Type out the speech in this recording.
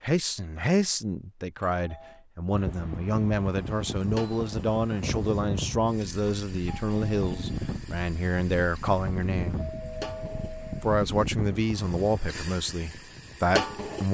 "Hasten, hasten!" they cried, and one of them, a young man with a torso noble as the dawn and shoulder lines strong as those of the eternal hills, ran here and there, calling her name. For I was watching the V's on the wallpaper mostly. That, and